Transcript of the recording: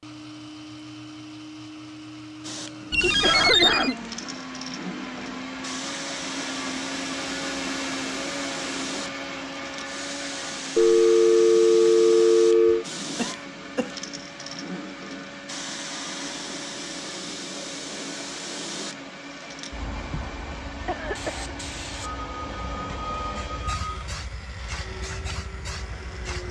(no speech)